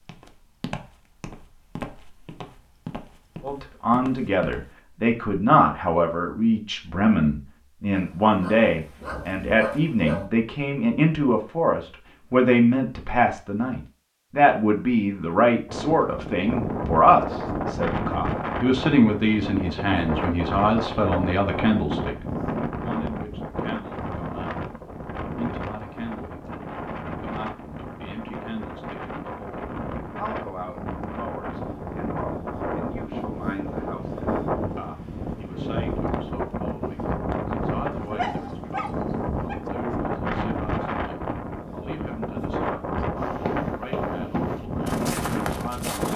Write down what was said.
Put on together. They could not, however, reach Bremen in one day, and at evening they came into a forest where they meant to pass the night. "That would be the right sort of thing for us," said the cock. He was sitting with these in his hands when his eyes fell on the other candlestick, one in which the candle had gone out. "I mean to light a candle," he thought, and go out and put the empty candlestick in the hole. "I'll go out hours, and you shall mind the house." He was saying to himself boldly, "Since either way there is trouble, I'll do as I said last night. I'll leave heaven to decide.